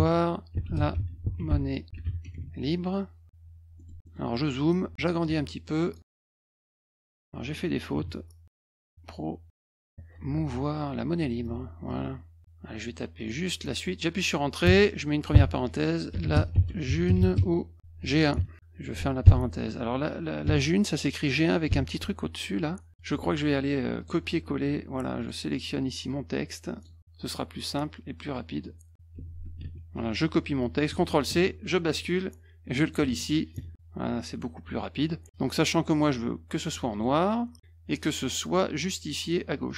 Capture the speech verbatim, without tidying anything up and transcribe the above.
La monnaie libre. Alors je zoome, j'agrandis un petit peu. Alors j'ai fait des fautes. Promouvoir la monnaie libre. Voilà. Allez, je vais taper juste la suite. J'appuie sur Entrée, je mets une première parenthèse. La June ou G un. Je ferme la parenthèse. Alors la, la, la June, ça s'écrit G un avec un petit truc au-dessus là. Je crois que je vais aller euh, copier-coller. Voilà, je sélectionne ici mon texte. Ce sera plus simple et plus rapide. Voilà, je copie mon texte, contrôle C, je bascule et je le colle ici. Voilà, c'est beaucoup plus rapide. Donc sachant que moi je veux que ce soit en noir et que ce soit justifié à gauche.